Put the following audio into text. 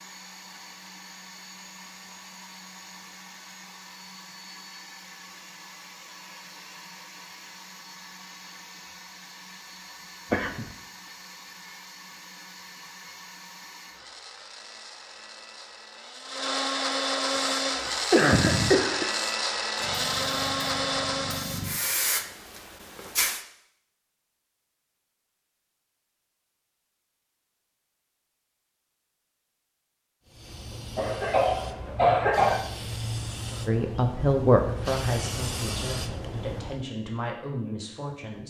Uphill work for a high school teacher, and attention to my own misfortunes.